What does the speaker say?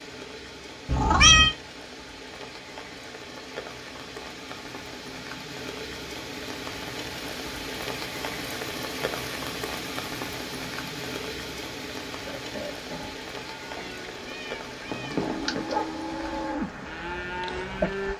(no speech)